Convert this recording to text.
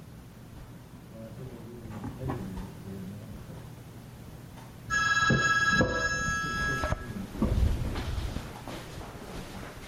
(no speech)